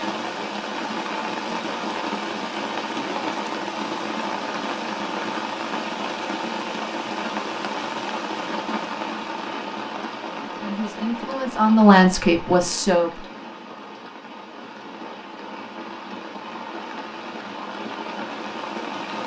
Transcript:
His influence on the landscape was so